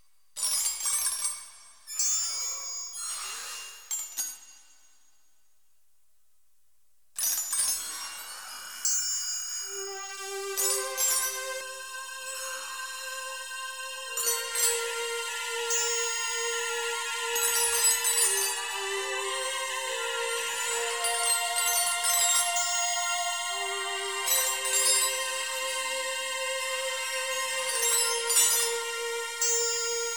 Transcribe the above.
(no speech)